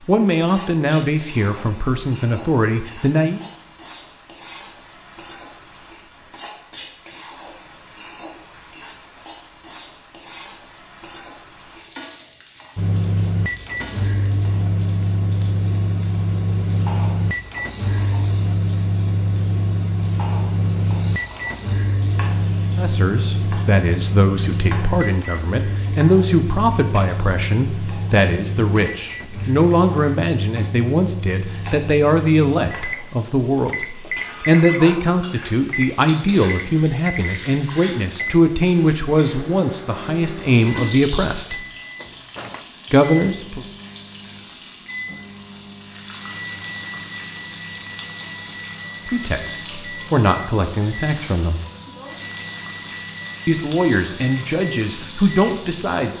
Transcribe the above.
One may often nowadays hear from persons in authority the naive oppressors, that is, those who take part in government, and those who profit by oppression, that is, the rich, no longer imagine as they once did that they are the elect of the world, and that they constitute the ideal of human happiness and greatness, to attain which was once the highest aim of the oppressed. Governors, pretexts for not collecting the tax from them. These lawyers and judges who don't decide